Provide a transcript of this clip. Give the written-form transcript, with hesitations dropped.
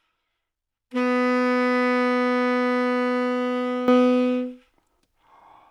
(no speech)